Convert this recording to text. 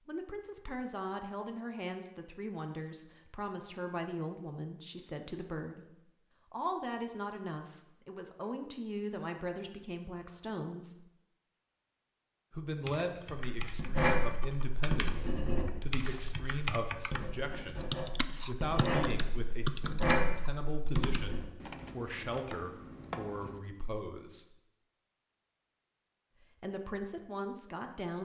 When the Princess Parizade held in her hands the three wonders promised her by the old woman, she said to the bird: "All that is not enough. It was owing to you that my brothers became black stones, who've been led from the extreme of independence to the extreme of subjection, without meeting with a single tenable position for shelter or repose." And the Prince at once got down